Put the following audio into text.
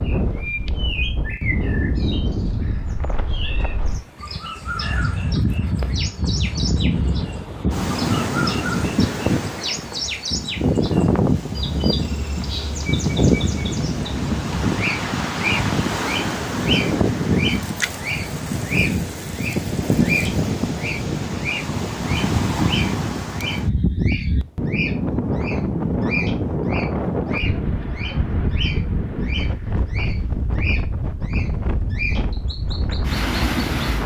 (no speech)